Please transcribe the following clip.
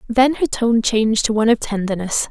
Then her tone changed to one of tenderness.